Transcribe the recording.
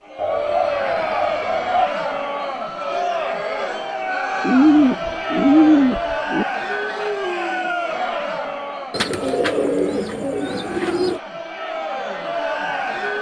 (no speech)